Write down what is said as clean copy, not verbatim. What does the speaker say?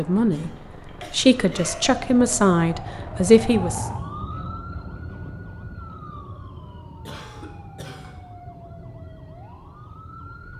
of money, she could just chuck him aside as if he was...